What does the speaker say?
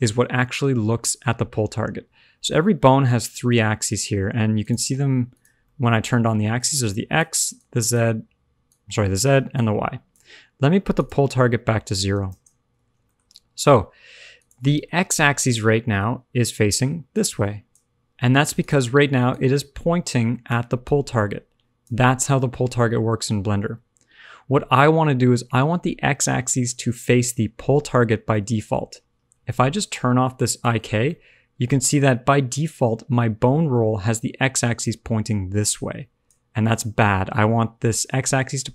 is what actually looks at the pull target. So every bone has 3 axes here, and you can see them when I turned on the axes. There's the X, the Z, and the Y. Let me put the pull target back to 0. So the X-axis right now is facing this way. And that's because right now it is pointing at the pull target. That's how the pull target works in Blender. What I want to do is I want the X-axis to face the pull target by default. If I just turn off this IK, you can see that by default, my bone roll has the X-axis pointing this way. And that's bad. I want this X-axis to